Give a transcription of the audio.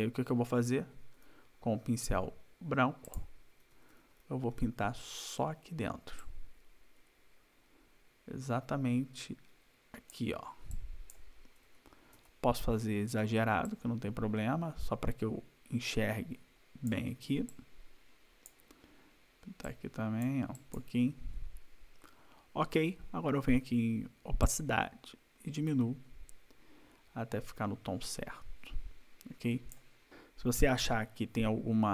E o que eu vou fazer? Com o pincel branco, eu vou pintar só aqui dentro. Exatamente aqui, ó. Posso fazer exagerado, que não tem problema, só para que eu enxergue bem aqui. Pintar aqui também, ó, um pouquinho. Ok, agora eu venho aqui em opacidade e diminuo até ficar no tom certo, ok? Se você achar que tem alguma